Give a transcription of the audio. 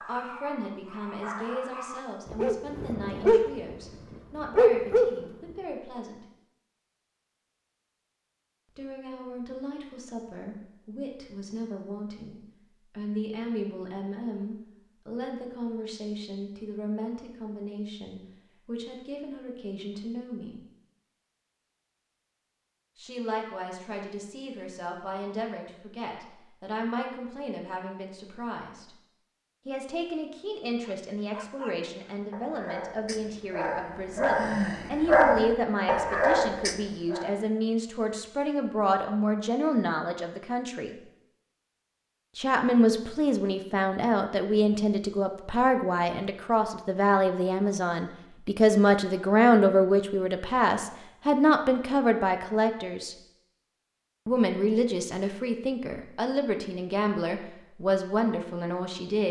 Our friend had become as gay as ourselves, and we spent the night in trios. Not very fatiguing, but very pleasant. During our delightful supper, wit was never wanting, and the amiable M.M. led the conversation to the romantic combination which had given her occasion to know me. She likewise tried to deceive herself by endeavoring to forget that I might complain of having been surprised. He has taken a keen interest in the exploration and development of the interior of Brazil, and he believed that my expedition could be used as a means towards spreading abroad a more general knowledge of the country. Chapman was pleased when he found out that we intended to go up Paraguay and across into the valley of the Amazon, because much of the ground over which we were to pass had not been covered by collectors. Woman religious and a free thinker, a libertine and gambler, was wonderful in all she did.